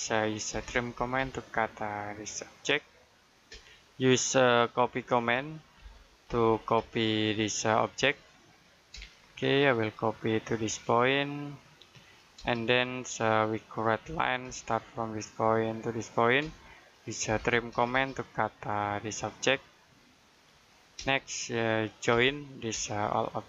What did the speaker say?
Saya use trim command to cut this object. Use copy command to copy this object. Okay, I will copy to this point, and then we correct line start from this point to this point. Use trim command to cut this object. Next, join this all object.